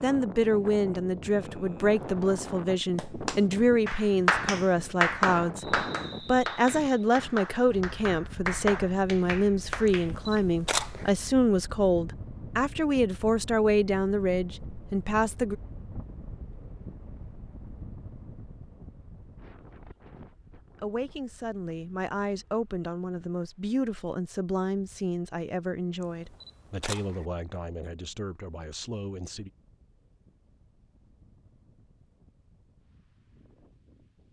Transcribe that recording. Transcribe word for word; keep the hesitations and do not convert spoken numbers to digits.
Then the bitter wind and the drift would break the blissful vision, and dreary pains cover us like clouds. But as I had left my coat in camp for the sake of having my limbs free in climbing, I soon was cold. After we had forced our way down the ridge and past the Awaking suddenly, my eyes opened on one of the most beautiful and sublime scenes I ever enjoyed. The tail of the black diamond had disturbed her by a slow and insidious